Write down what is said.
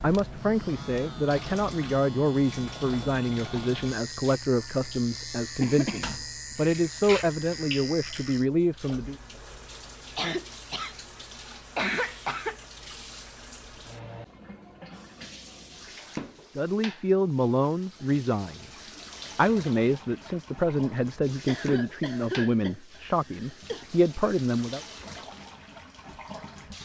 I must frankly say that I cannot regard your reasons for resigning your position as collector of customs as convincing, but it is so evidently your wish to be relieved from the duty. Dudley Field Malone resigned. I was amazed that since the president had said he considered the treatment of the women shocking, he had pardoned them without...